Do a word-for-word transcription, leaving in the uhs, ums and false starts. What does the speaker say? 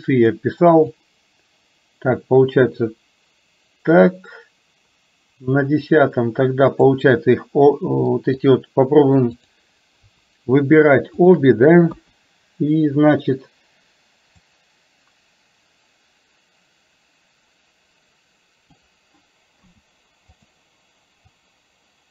я писал. Так, получается так. На десятом тогда получается их о, вот эти вот попробуем выбирать обе, да? И значит